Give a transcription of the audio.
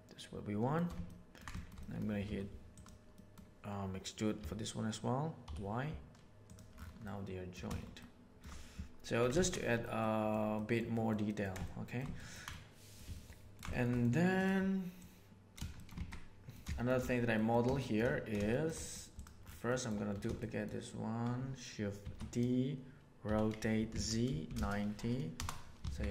This is what we want. I'm gonna hit extrude for this one as well. Why? Now they are joined. So just to add a bit more detail, okay. And then another thing that I model here is, first I'm gonna duplicate this one, Shift D, rotate Z 90,